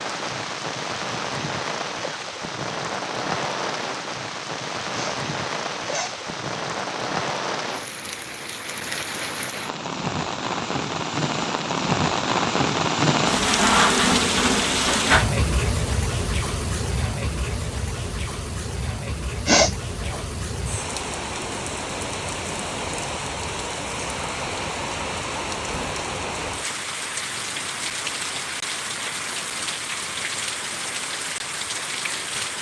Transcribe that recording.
(no speech)